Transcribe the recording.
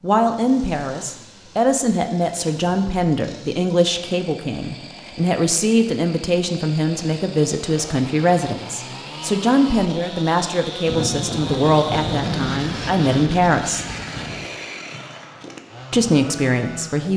While in Paris, Edison had met Sir John Pender, the English cable king, and had received an invitation from him to make a visit to his country residence. Sir John Pender, the master of the cable system of the world at that time, I met in Paris. Interesting experience, where he